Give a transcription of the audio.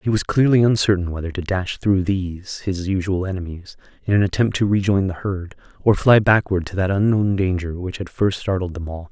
He was clearly uncertain whether to dash through these, his usual enemies, in an attempt to rejoin the herd, or fly backward to that unknown danger which had first startled them all.